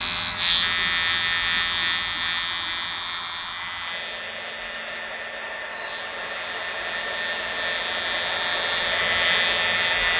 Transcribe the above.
(no speech)